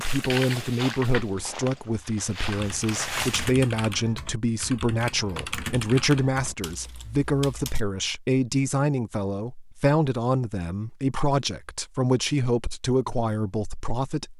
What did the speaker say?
People in the neighborhood were struck with these appearances, which they imagined to be supernatural, and Richard Masters, vicar of the parish, a designing fellow, founded on them a project from which he hoped to acquire both profit